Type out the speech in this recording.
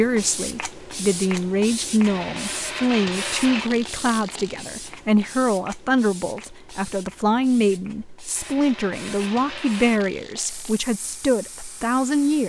Furiously did the enraged gnome fling 2 great clouds together and hurl a thunderbolt after the flying maiden, splintering the rocky barriers which had stood 1,000 years.